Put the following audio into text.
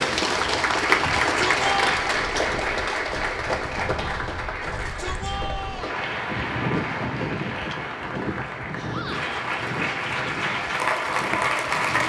(no speech)